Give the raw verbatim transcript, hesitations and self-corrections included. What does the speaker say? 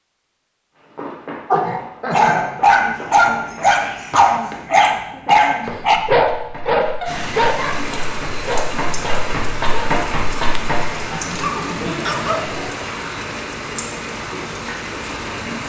(no speech)